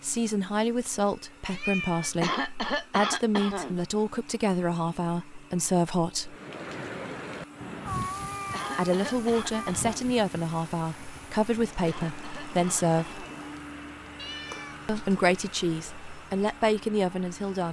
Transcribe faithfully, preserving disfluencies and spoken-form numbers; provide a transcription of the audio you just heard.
Season highly with salt, pepper and parsley. Add to the meat and let all cook together a half hour and serve hot. Add a little water and set in the oven a half hour, covered with paper, then serve. And grated cheese, and let bake in the oven until done.